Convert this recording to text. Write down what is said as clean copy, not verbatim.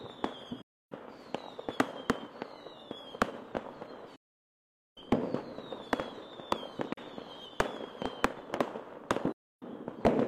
(no speech)